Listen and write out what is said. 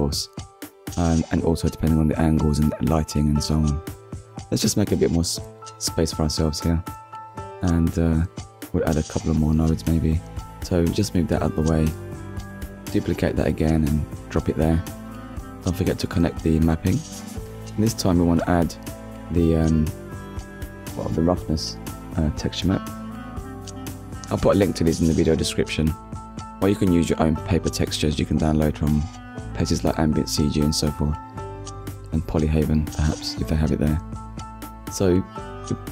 course, and also depending on the angles and lighting and so on. Let's just make a bit more space for ourselves here, and we'll add a couple of more nodes maybe. So just move that out of the way, duplicate that again and drop it there. Don't forget to connect the mapping. And this time we want to add the roughness texture map. I'll put a link to this in the video description, or you can use your own paper textures you can download from places like Ambient CG and so forth, and Polyhaven perhaps if they have it there. So